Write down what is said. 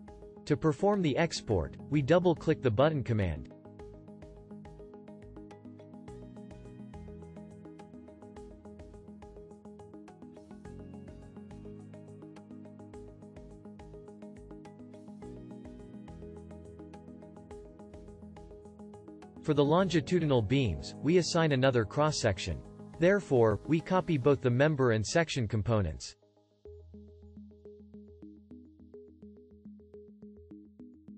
To perform the export, we double-click the button command. For the longitudinal beams, we assign another cross-section. Therefore, we copy both the member and section components.